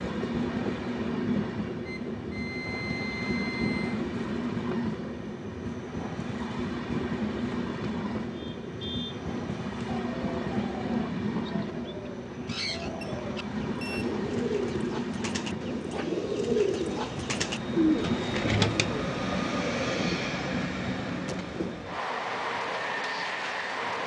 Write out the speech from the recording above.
(no speech)